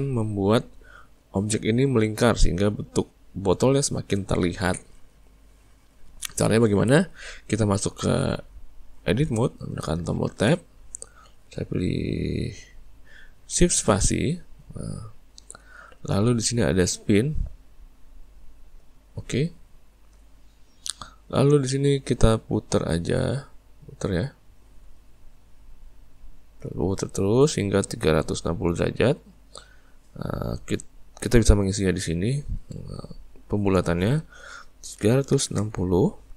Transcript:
membuat objek ini melingkar sehingga bentuk botolnya semakin terlihat. Caranya bagaimana? Kita masuk ke edit mode, menekan tombol tab, saya pilih shift spasi, lalu di sini ada spin, oke. Lalu di sini kita putar aja, putar terus hingga 360 derajat. Kita bisa mengisinya di sini, pembulatannya 360.